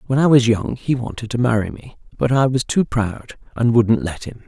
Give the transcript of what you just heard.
When I was young, he wanted to marry me, but I was too proud and wouldn't let him.